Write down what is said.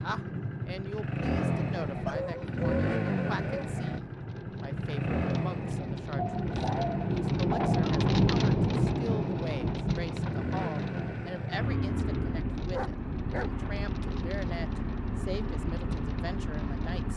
And you'll please to notify that you want to quack and see. My favorite monks of the Chartreuse, whose elixir has the power to still the waves, race the hall, and of every instant connected with it, from tramp to baronet, saved as Middleton's adventure in the Knights